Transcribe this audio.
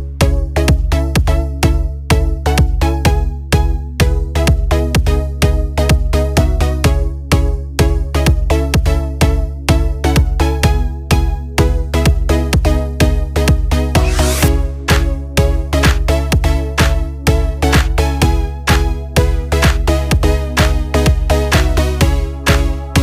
(no speech)